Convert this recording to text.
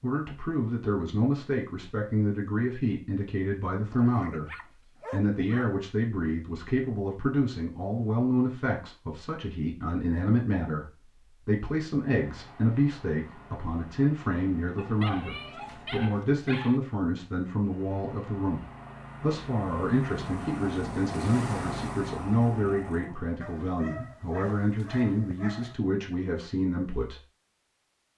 In order to prove that there was no mistake respecting the degree of heat indicated by the thermometer, and that the air which they breathed was capable of producing all the well-known effects of such a heat on inanimate matter, they placed some eggs and a beefsteak upon a tin frame near the thermometer, but more distant from the furnace than from the wall of the room. Thus far, our interest in heat resistance has uncovered secrets of no very great practical value, however entertaining the uses to which we have seen them put.